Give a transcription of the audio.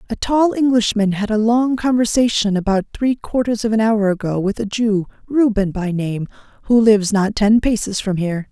A tall Englishman had a long conversation about 3/4 of an hour ago with a Jew, Reuben by name, who lives not 10 paces from here.